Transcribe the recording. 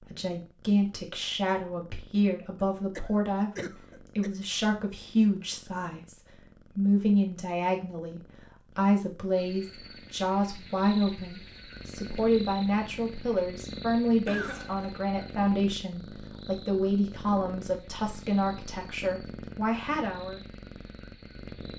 A gigantic shadow appeared above the port diver. It was a shark of huge size, moving in diagonally, eyes ablaze, jaws wide open, supported by natural pillars firmly based on a granite foundation, like the weighty columns of Tuscan architecture. Why had our